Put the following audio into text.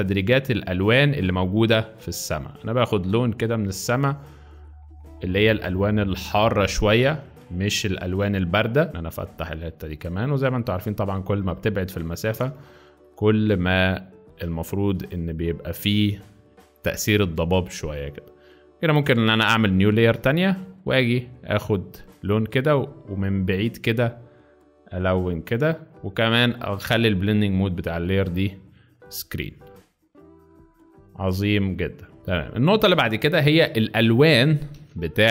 تدريجات الالوان اللي موجوده في السماء. انا باخد لون كده من السماء اللي هي الالوان الحاره شويه مش الالوان البارده. انا افتح الحته دي كمان، وزي ما انتم عارفين طبعا كل ما بتبعد في المسافه كل ما المفروض ان بيبقى فيه تاثير الضباب شويه كده. ممكن ان انا اعمل نيو لاير تانية واجي اخد لون كده ومن بعيد كده الون كده، وكمان اخلي البلندنج مود بتاع اللاير دي سكرين. عظيم جدا. تمام. النقطه اللي بعد كده هي الالوان بتاع